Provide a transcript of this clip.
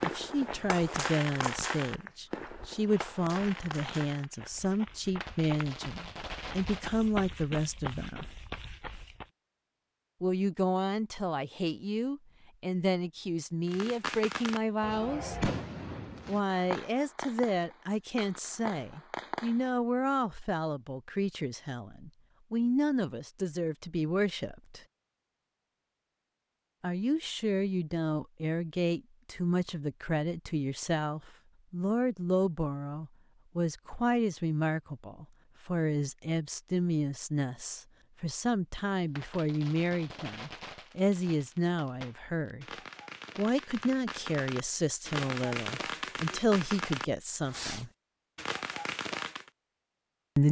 If she tried to get on the stage, she would fall into the hands of some cheap manager and become like the rest of them. Will you go on till I hate you and then accuse me of breaking my vows? Why, as to that, I can't say. You know, we're all fallible creatures, Helen. We none of us deserve to be worshipped. Are you sure you don't arrogate too much of the credit to yourself? Lord Loughborough was quite as remarkable for his abstemiousness for some time before you married him, as he is now, I have heard. Why could not Carrie assist him a little, until he could get something?